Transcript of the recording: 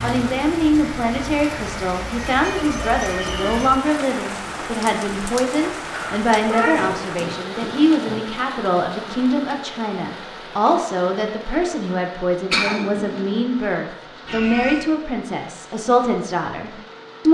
On examining the planetary crystal, he found that his brother was no longer living, but had been poisoned, and by another observation, that he was in the capital of the Kingdom of China. Also, that the person who had poisoned him was of mean birth, though married to a princess, a sultan's daughter.